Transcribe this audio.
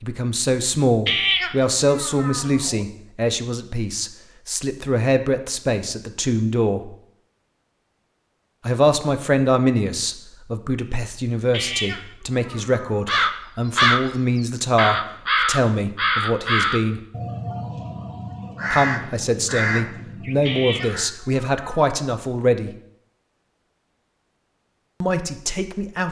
You become so small. We ourselves saw Miss Lucy, ere she was at peace, slip through a hairbreadth space at the tomb door. I have asked my friend Arminius of Budapest University to make his record, and from all the means that are, to tell me of what he has been. Come, I said sternly, no more of this. We have had quite enough already. Almighty, take me out